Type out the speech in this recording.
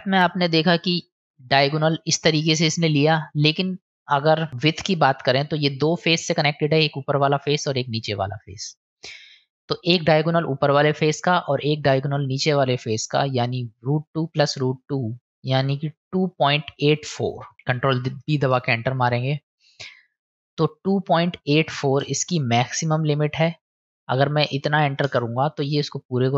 में आपने देखा कि डायगोनल इस तरीके से इसने लिया, लेकिन अगर विड्थ की बात करें तो ये 2 फेस से कनेक्टेड है, एक ऊपर वाला फेस और एक नीचे वाला फेस। तो एक डायगोनल ऊपर वाले फेस का और एक डायगोनल नीचे वाले फेस का, यानी √2 + √2 यानी कि 2.84। कंट्रोल B दबा के एंटर मारेंगे तो 2.84 इसकी मैक्सिमम लिमिट है। अगर मैं इतना एंटर करूंगा तो ये इसको पूरे को